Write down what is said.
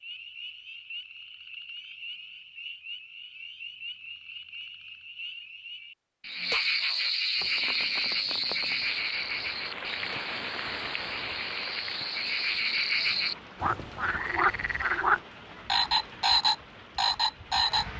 (no speech)